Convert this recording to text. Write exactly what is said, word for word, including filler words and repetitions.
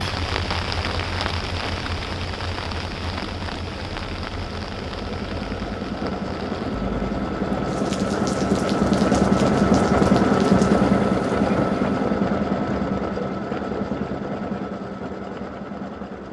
(no speech)